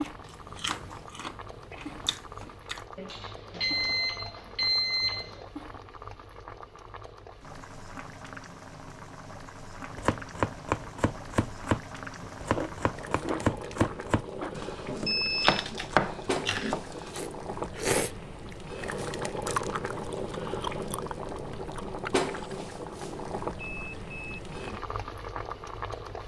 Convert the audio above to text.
(no speech)